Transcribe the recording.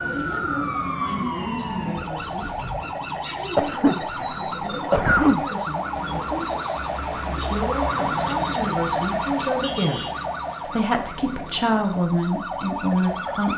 They had to keep a charwoman in almost constant